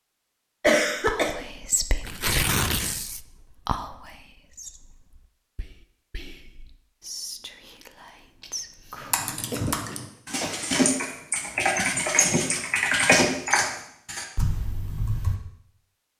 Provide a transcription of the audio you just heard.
Always be always streetlight cool.